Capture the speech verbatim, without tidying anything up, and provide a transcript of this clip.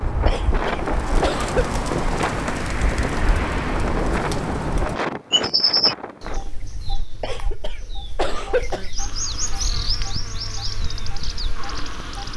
(no speech)